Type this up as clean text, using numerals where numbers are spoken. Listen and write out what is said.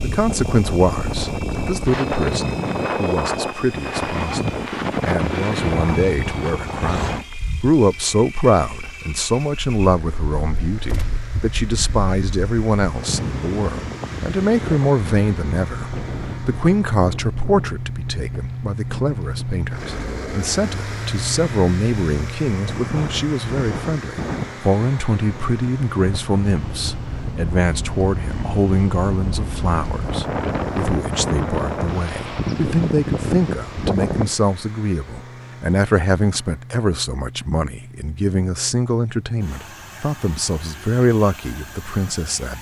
The consequence was that this little person, who was as pretty as possible, and was one day to wear a crown, grew up so proud and so much in love with her own beauty that she despised everyone else in the world. And to make her more vain than ever, the queen caused her portrait to be taken by the cleverest painters, and sent it to several neighboring kings with whom she was very friendly. 24 pretty and graceful nymphs advanced toward him holding garlands of flowers, with which they barked away everything they could think of to make themselves agreeable, and after having spent ever so much money in giving a single entertainment, thought themselves very lucky if the princess said,